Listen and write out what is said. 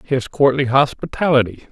his courtly hospitality.